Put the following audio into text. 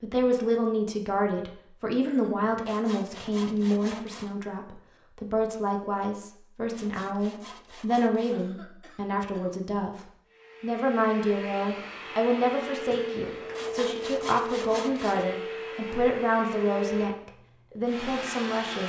But there was little need to guard it, for even the wild animals came and mourned for Snowdrop, the birds likewise, first an owl, then a raven, and afterwards a dove. "Never mind, dear roe, I will never forsake you." So she took off her golden garter and put it round the roe's neck, then pulled some rushes